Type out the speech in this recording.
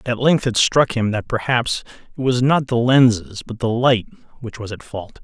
At length it struck him that perhaps it was not the lenses, but the light which was at fault.